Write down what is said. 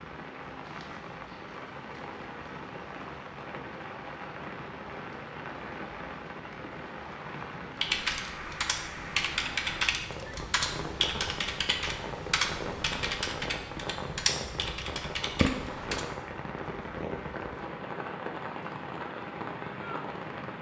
(no speech)